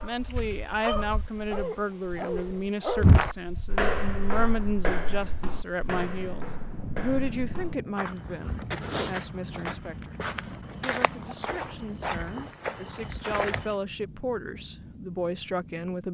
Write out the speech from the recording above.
Mentally, I have now committed a burglary under the meanest circumstances, and the myrmidons of justice are at my heels." "Who did you think it might have been?" asked Mr. Inspector. "Give us a description, sir." "The 6 Jolly Fellowship Porters," the boy struck in, with a